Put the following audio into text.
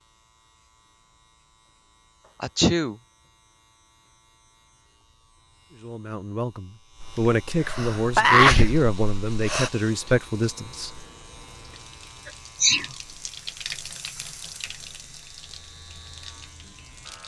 Achoo! Usual mountain welcome, but when a kick from the horse grazed the ear of one of them, they kept at a respectful distance.